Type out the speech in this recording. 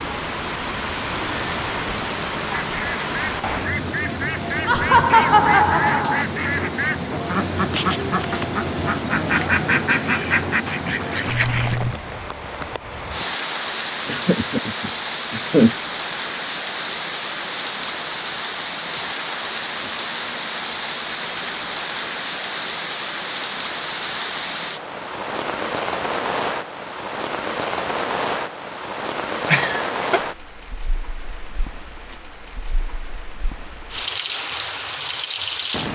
(no speech)